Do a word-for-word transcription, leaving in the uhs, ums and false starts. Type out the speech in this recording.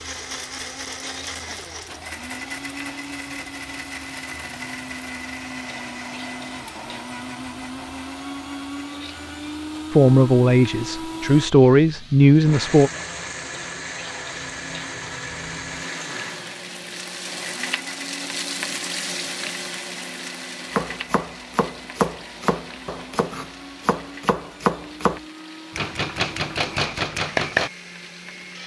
Former of all ages. True stories, news and the sport.